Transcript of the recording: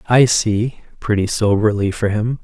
I see, pretty soberly for him.